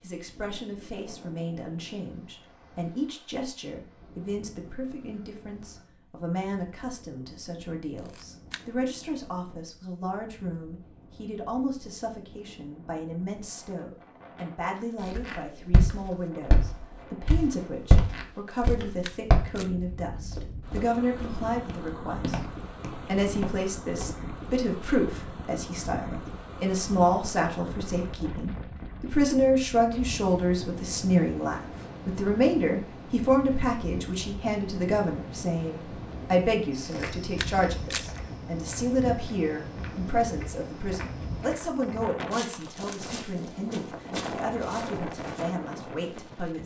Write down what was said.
His expression of face remained unchanged, and each gesture evinced the perfect indifference of a man accustomed to such ordeals. The registrar's office was a large room heated almost to suffocation by an immense stove, and badly lighted by 3 small windows, the panes of which were covered with a thick coating of dust. The governor complied with the request, and as he placed this "bit of proof," as he styled it, in a small satchel for safe keeping, the prisoner shrugged his shoulders with a sneering laugh. With the remainder he formed a package which he handed to the governor, saying, "I beg you, sir, to take charge of this, and to seal it up here in presence of the prisoner. Let someone go at once and tell the superintendent that the other occupants of the van must wait."